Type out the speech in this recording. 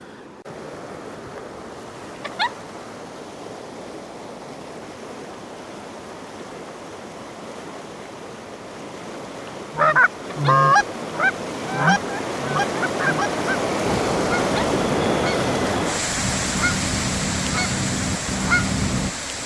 (no speech)